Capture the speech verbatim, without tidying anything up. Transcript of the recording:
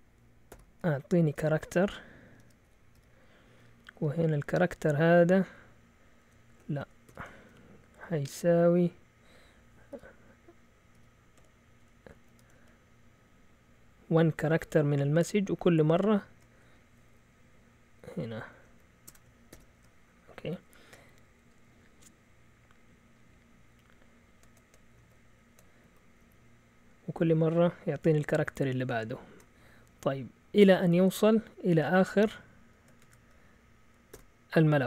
اعطيني كاركتر، وهنا الكاركتر هذا لا هيساوي وان كاركتر من المسج، وكل مرة هنا اوكي. وكل مرة يعطيني الكاركتر اللي بعده. طيب إلى أن يوصل إلى آخر الملف.